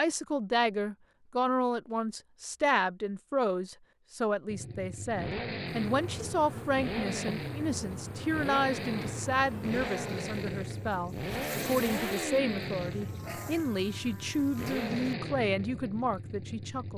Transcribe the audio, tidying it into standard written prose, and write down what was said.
icicle dagger Goneril at once stabbed and froze, so at least they said, and when she saw frankness and innocence tyrannized into sad nervousness under her spell, according to the same authority, inly she chewed the blue clay, and you could mark that she chuckled.